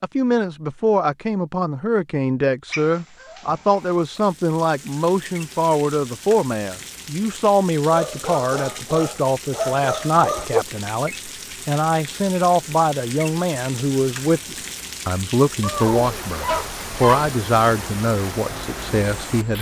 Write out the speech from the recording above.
A few minutes before I came upon the hurricane deck, sir, I thought there was something like motion forward of the foremast. You saw me write the card at the post office last night, Captain Alex, and I sent it off by the young man who was with you. I'm looking for Washburn, for I desired to know what success he had